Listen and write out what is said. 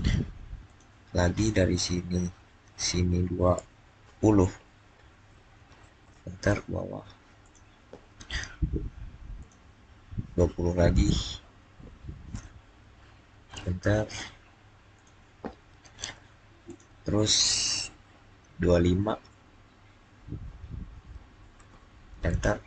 lagi dari sini 20, enter ke bawah 20 lagi, enter, terus 25, enter,